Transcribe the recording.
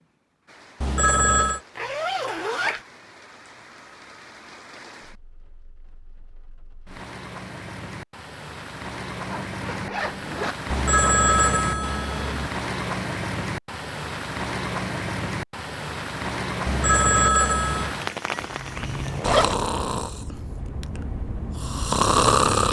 (no speech)